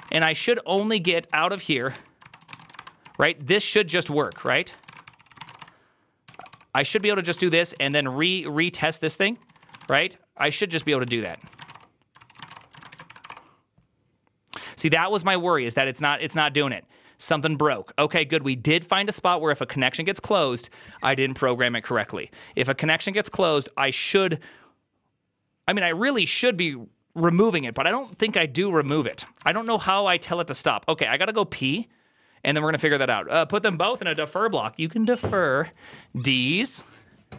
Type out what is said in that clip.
and I should only get out of here, right? This should just work, right? I should be able to just do this and then retest this thing, right? I should just be able to do that. See, that was my worry, is that it's not doing it. Something broke. Okay, good. We did find a spot where if a connection gets closed, I didn't program it correctly. If a connection gets closed, I really should be removing it, but I don't think I do remove it. I don't know how I tell it to stop. Okay, I got to go P, and then we're going to figure that out. Put them both in a defer block. You can defer these